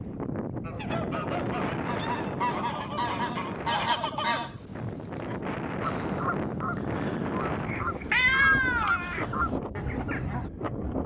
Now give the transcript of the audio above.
(no speech)